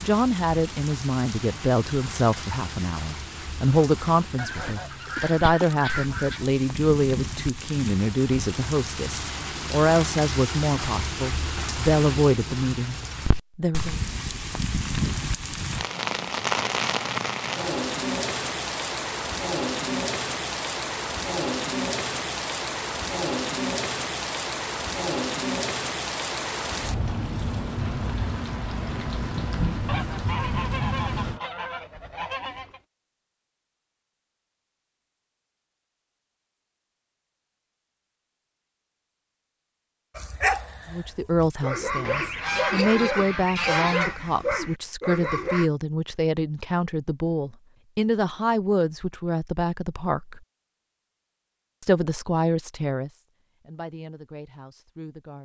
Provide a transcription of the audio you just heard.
John had it in his mind to get Bell to himself for half an hour, and hold a conference with her; but it either happened that Lady Julia was too keen in her duties as a hostess, or else, as was more possible, Bell avoided the meeting. There was which the Earl's house stands, and made his way back along the copse which skirted the field in which they had encountered the bull, into the high woods which were at the back of the park, over the squire's terrace, and by the end of the great house through the garden.